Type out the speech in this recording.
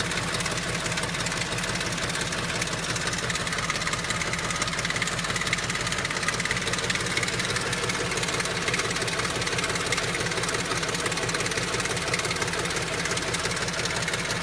(no speech)